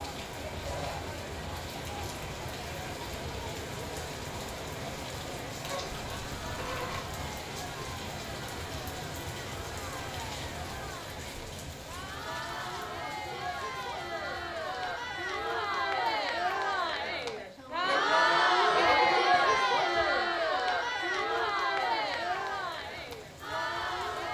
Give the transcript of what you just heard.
(no speech)